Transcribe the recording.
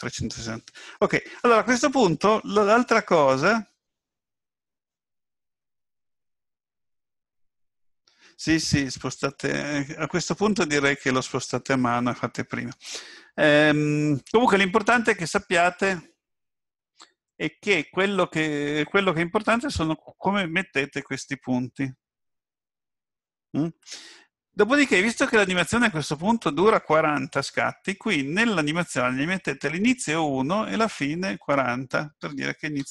360. Ok, allora a questo punto l'altra cosa... Sì, spostate, a questo punto direi che lo spostate a mano e fate prima. Comunque l'importante è che sappiate è che quello che è importante sono come mettete questi punti. Dopodiché, visto che l'animazione a questo punto dura 40 scatti, qui nell'animazione gli mettete l'inizio 1 e la fine 40, per dire che inizia